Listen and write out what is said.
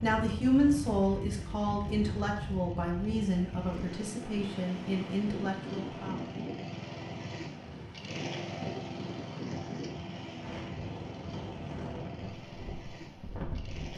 Now the human soul is called intellectual by reason of a participation in intellectual power.